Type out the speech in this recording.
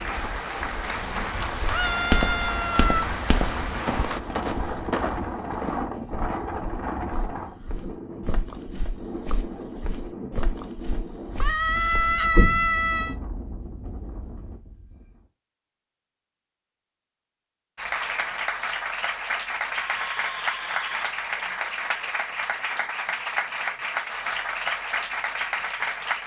(no speech)